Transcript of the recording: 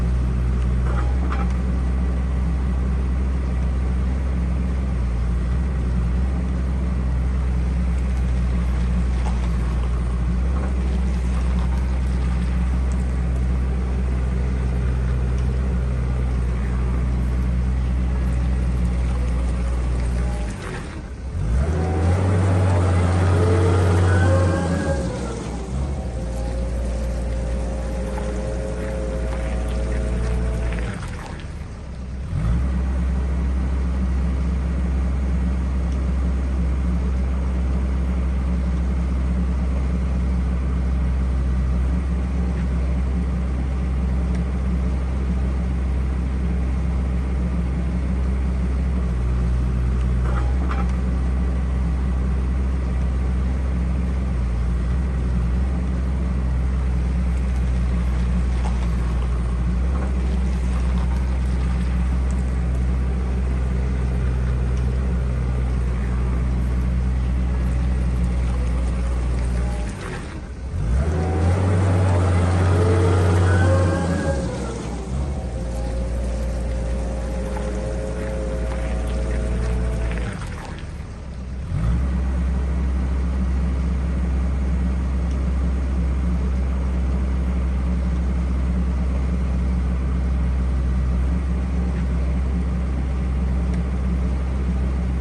(no speech)